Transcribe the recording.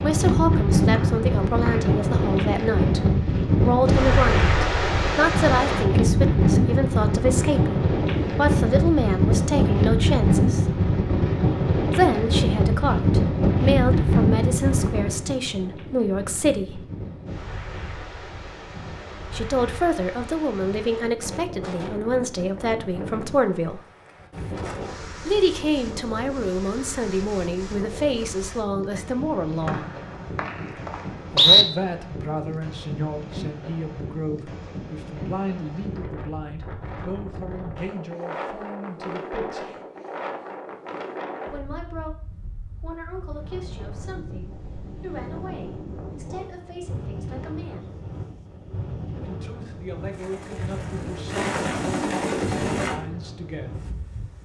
Mr. Holcomb slept on the upper landing of the hall that night, rolled on the blanket. Not that I think his witness even thought of escaping, but the little man was taking no chances. Then she had a card, mailed from Madison Square Station, New York City. She told further of the woman leaving unexpectedly on Wednesday of that week from Thornville. Liddy came to my room on Sunday morning with a face as long as the Moore-in-law. All that, brother and senor, said he of the Grove, if the blind lead the blind, both are in danger of falling into the pit. When our uncle accused you of something, you ran away, instead of facing things like a man. In truth, the Allegory could not be presented all lines together.